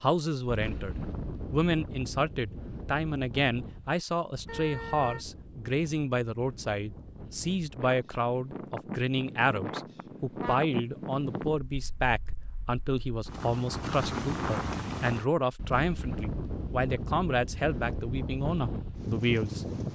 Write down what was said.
Houses were entered, women insulted. Time and again I saw a stray horse grazing by the roadside, seized by a crowd of grinning Arabs who piled on the poor beast's back until he was almost crushed to earth and rode off triumphantly, while their comrades held back the weeping owner. The wheels.